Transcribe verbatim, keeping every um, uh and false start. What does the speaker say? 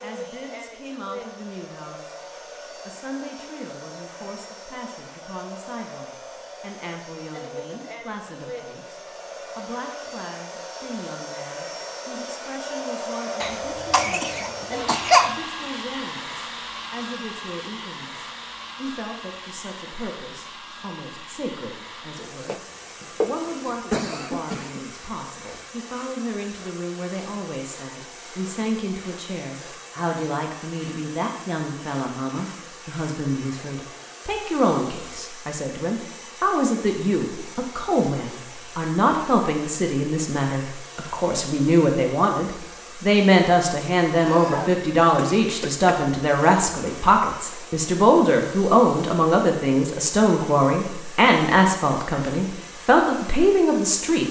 As Bibbs came out of the Mew House, a Sunday trio was in course of passage upon the sidewalk. An ample young woman, placid of face, a black-clad, thin young man, whose expression was one of habitual anger and habitual weariness and habitual eagerness. He felt that for such a purpose, almost sacred, as it were, one would want as little bargaining as possible. He followed her into the room where they always sat, and sank into a chair. "How'd you like for me to be that young fella, Mama?" the husband whispered. "Take your own case," I said to him. "How is it that you, a coal man, are not helping the city in this matter?" Of course, we knew what they wanted. They meant us to hand them over fifty dollars each to stuff into their rascally pockets. Mister Boulder, who owned, among other things, a stone quarry and an asphalt company, felt that the paving of the street